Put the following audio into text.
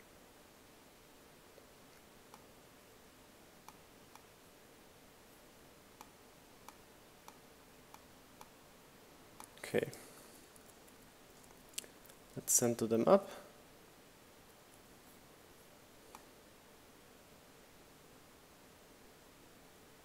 Okay, let's center them up.